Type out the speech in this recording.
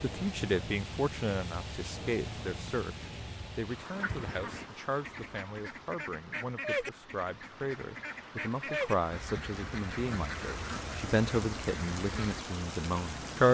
The fugitive being fortunate enough to escape their search, they returned to the house and charged the family with harboring one of the prescribed traitors. With a muffled cry, such as a human being might hear, she bent over the kitten, licking its wounds and moaning.